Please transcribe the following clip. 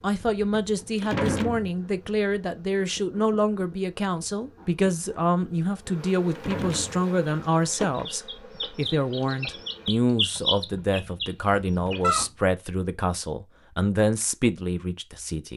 I thought your majesty had this morning declared that there should no longer be a council. Because, you have to deal with people stronger than ourselves, if they're warned. News of the death of the cardinal was spread through the castle, and then speedily reached the city.